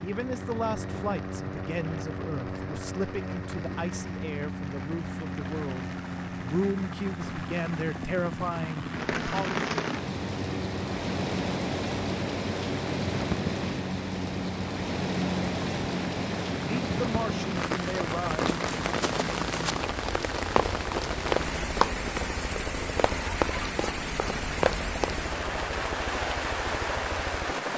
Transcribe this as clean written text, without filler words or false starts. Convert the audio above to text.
Even as the last flights of the gens of Earth were slipping into the icy air from the roof of the world, Room cubes began their terrifying, appalling journey. Meet the Martians when they arrive.